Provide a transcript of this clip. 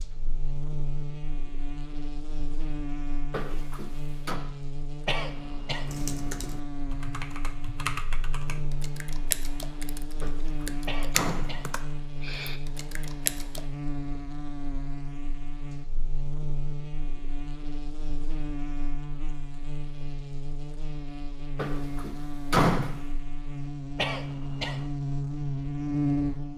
(no speech)